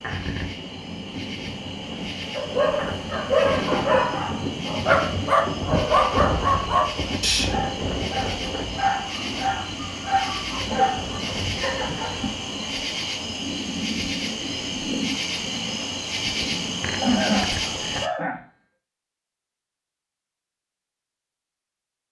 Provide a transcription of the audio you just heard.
(no speech)